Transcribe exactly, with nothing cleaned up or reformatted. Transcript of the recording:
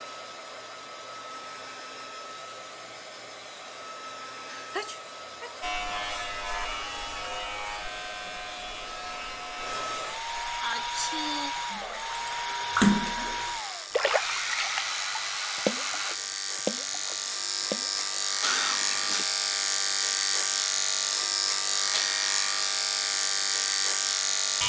(no speech)